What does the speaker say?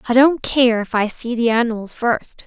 I don't care if I see the animals first.